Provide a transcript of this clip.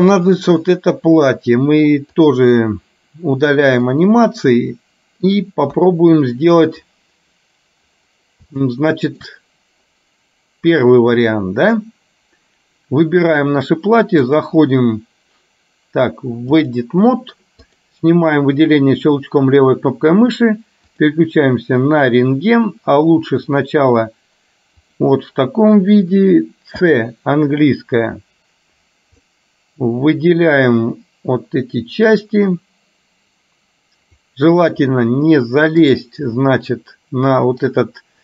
понадобится вот это платье. Мы тоже удаляем анимации и попробуем сделать, значит, первый вариант, да? Выбираем наше платье, заходим так в Edit Mode, снимаем выделение щелчком левой кнопкой мыши, переключаемся на рентген, а лучше сначала вот в таком виде, C английская. Выделяем вот эти части. Желательно не залезть, значит, на вот этот